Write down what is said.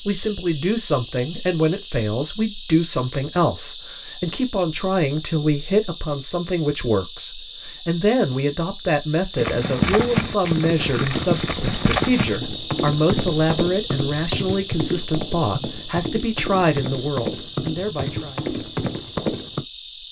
We simply do something, and when it fails, we do something else, and keep on trying till we hit upon something which works. And then we adopt that method as a rule of thumb measured in subsequent procedure. Our most elaborate and rationally consistent thought has to be tried in the world, and thereby tried.